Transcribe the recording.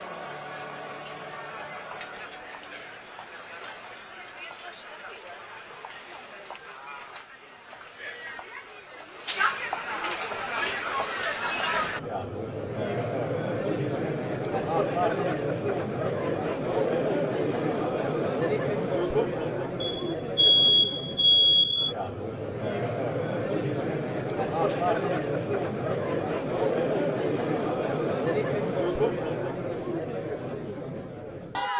(no speech)